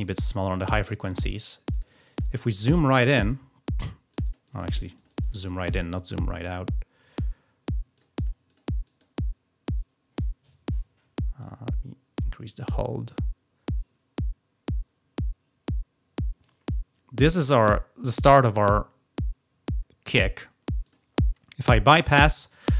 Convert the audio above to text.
a bit smaller on the high frequencies. If we zoom right in, I'll actually zoom right in, not zoom right out. Let me increase the hold. This is the start of our kick. If I bypass